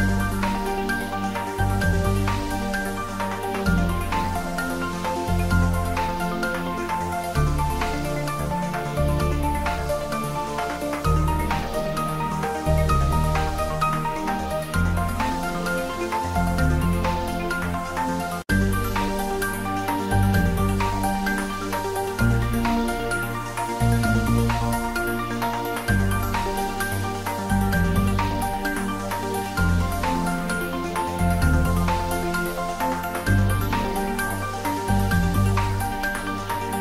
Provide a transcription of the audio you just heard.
(no speech)